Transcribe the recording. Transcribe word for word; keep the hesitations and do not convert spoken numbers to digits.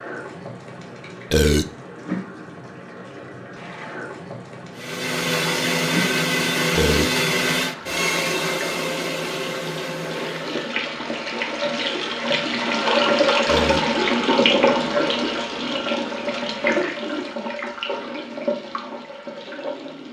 Uh.